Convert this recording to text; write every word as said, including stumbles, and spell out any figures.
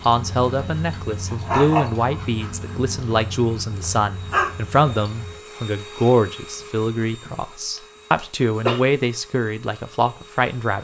Hans held up a necklace of blue and white beads that glistened like jewels in the sun. In front of them hung a gorgeous filigree cross. Chapter two. In a way they scurried like a flock of frightened rabbits.